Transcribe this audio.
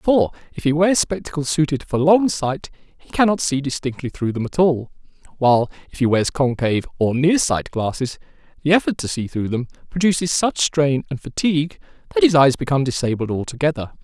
For if he wears spectacles suited for long sight, he cannot see distinctly through them at all, while if he wears concave or near-sight glasses, the effort to see through them produces such strain and fatigue that his eyes become disabled altogether.